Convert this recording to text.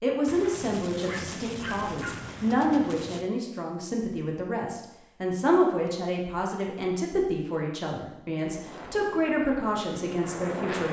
It was an assemblage of distinct bodies, none of which had any strong sympathy with the rest, and some of which had a positive antipathy for each other. France took greater precautions against their future